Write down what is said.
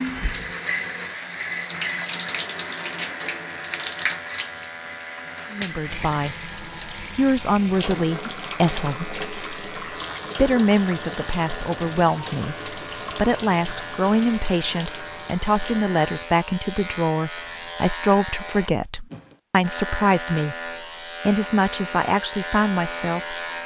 Number 5. Yours unworthily, Ethel. Bitter memories of the past overwhelmed me, but at last, growing impatient and tossing the letters back into the drawer, I strove to forget. Mine surprised me, inasmuch as I actually found myself